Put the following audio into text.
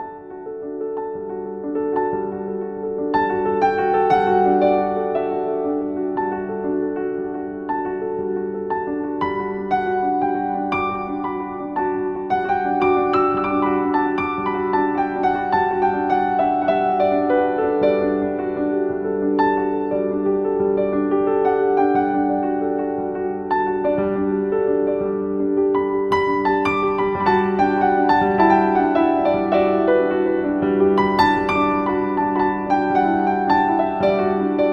(no speech)